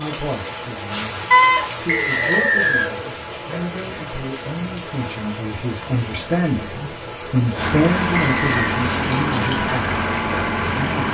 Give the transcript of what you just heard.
Report, it is worth whether it will only teach him to his understanding when it stands in opposition to any other fact.